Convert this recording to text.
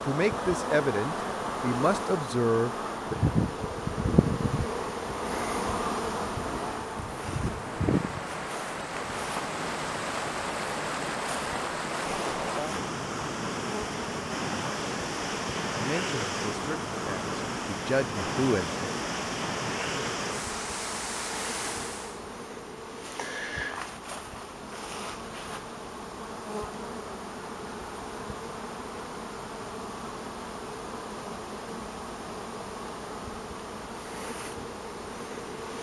To make this evident, we must observe mention the circumstance to judge fluently.